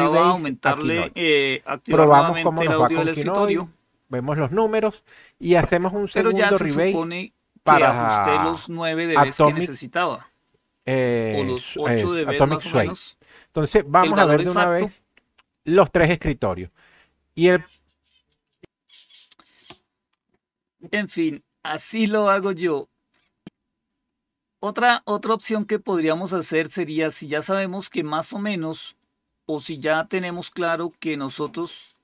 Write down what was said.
aumentarle, activar nuevamente el audio del escritorio. Vemos los números y hacemos un segundo rebase para ajusté los 9 dBs que necesitaba. O los 8 dBs más o menos. Entonces vamos a ver de una vez los 3 escritorios. En fin, así lo hago yo. Otra opción que podríamos hacer sería, si ya sabemos que más o menos, o si ya tenemos claro que nosotros